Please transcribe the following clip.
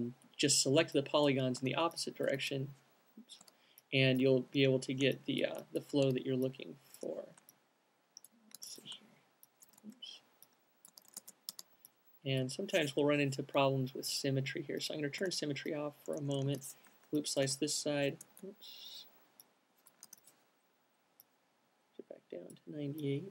just select the polygons in the opposite direction, and you'll be able to get the flow that you're looking for. Let's see here. Oops. And sometimes we'll run into problems with symmetry here, so I'm going to turn symmetry off for a moment. Loop slice this side. Oops. Get back down to 98.